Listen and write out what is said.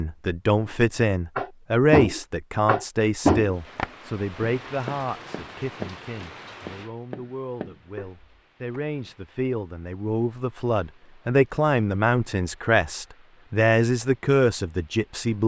that don't fit in, a race that can't stay still. So they break the hearts of kith and kin, and they roam the world at will. They range the field and they rove the flood, and they climb the mountain's crest. Theirs is the curse of the gypsy blood.